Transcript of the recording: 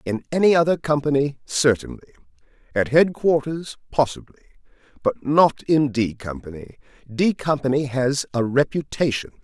In any other company, certainly. At headquarters, possibly. But not in D Company. D Company has a reputation.